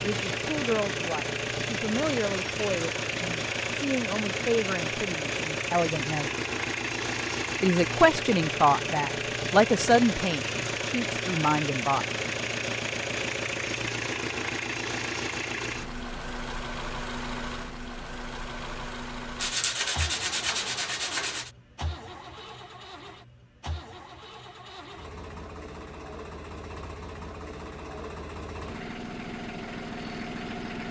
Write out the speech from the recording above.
is the schoolgirl's wife. She's familiar with Foy, seeing only favor and pity in his elegant knight. It is a questioning thought that, like a sudden pain, shoots through mind and body.